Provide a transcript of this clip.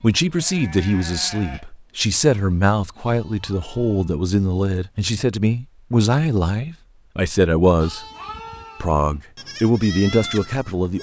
When she perceived that he was asleep, she set her mouth quietly to the hole that was in the lid, and she said to me, "Was I alive?" I said I was. Prague. It will be the industrial capital of the